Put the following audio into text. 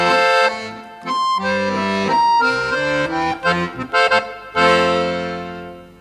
(no speech)